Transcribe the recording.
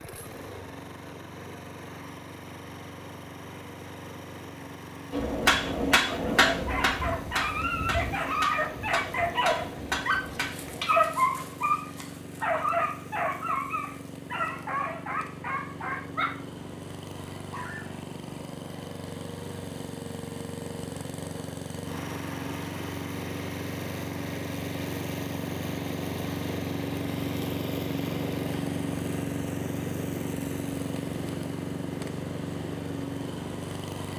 (no speech)